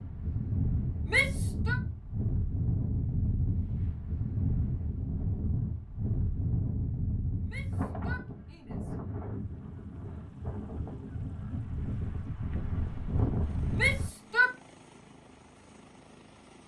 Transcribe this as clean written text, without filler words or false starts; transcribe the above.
Mister!